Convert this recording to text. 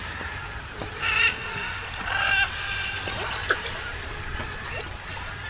(no speech)